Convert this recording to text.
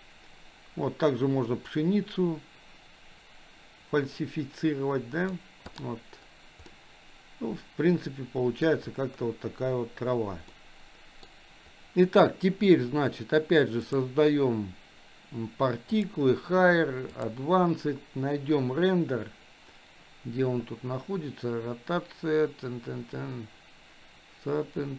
Вот, также можно пшеницу фальсифицировать, да, вот. Ну, в принципе, получается как-то вот такая вот трава. Итак, теперь, значит, опять же создаем партиклы, higher, advanced, найдем рендер, где он тут находится, ротация, serpent,